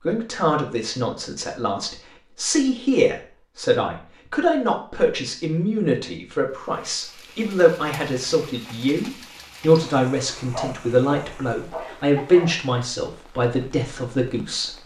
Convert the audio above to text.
Growing tired of this nonsense at last, "See here," said I, "could I not purchase immunity for a price, even though I had assaulted you?" Nor did I rest content with a light blow. I avenged myself by the death of the goose.